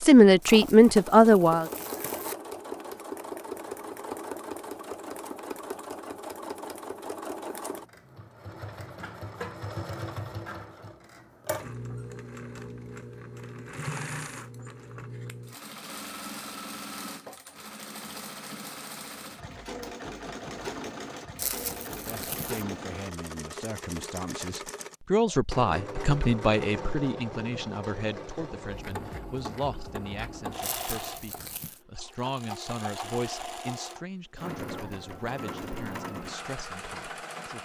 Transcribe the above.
Similar treatment of other wild. Circumstances. Girl's reply, accompanied by a pretty inclination of her head toward the Frenchman, was lost in the accents of the first speaker, a strong and sonorous voice in strange contrast with his ravaged appearance and distressing tone.